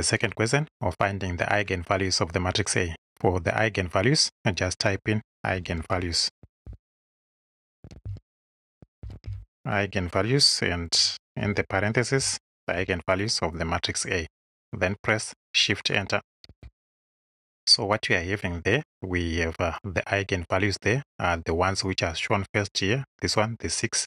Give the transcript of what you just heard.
The second question of finding the eigenvalues of the matrix A. For the eigenvalues, just type in eigenvalues. Eigenvalues, and in the parentheses, the eigenvalues of the matrix A. Then press Shift Enter. So what we are having there, we have the eigenvalues there, the ones which are shown first here. This one, the 6,